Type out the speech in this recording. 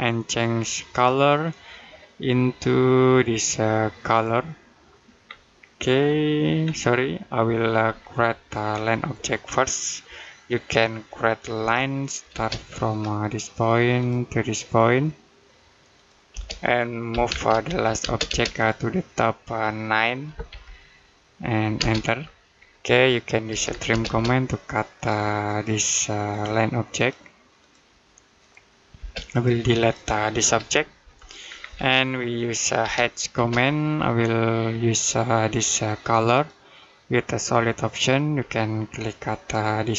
and change color into this color. Okay, sorry, I will create a line object first. You can create line start from this point to this point and move the last object to the top 9 and enter. Okay, you can use a trim command to cut this line object. I will delete this object, and we use a hatch command. I will use this color with a solid option. You can click at this